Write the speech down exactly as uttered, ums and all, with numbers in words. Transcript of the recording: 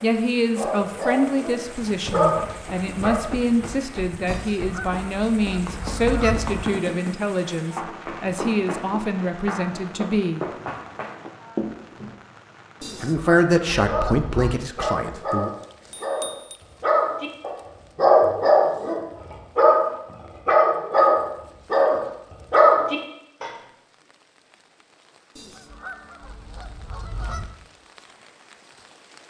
Yet he is of friendly disposition, and it must be insisted that he is by no means so destitute of intelligence as he is often represented to be. Having fired that shot point blank at his client, who...